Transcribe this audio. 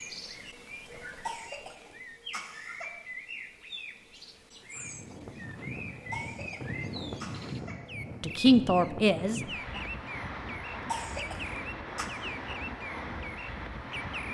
To Kingthorpe is